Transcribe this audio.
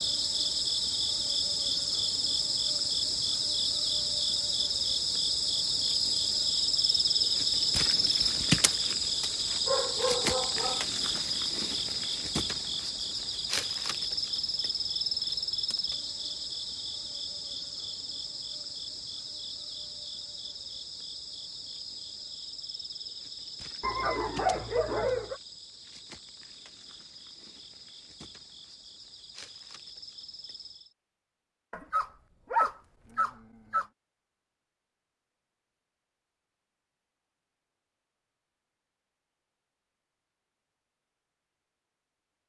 (no speech)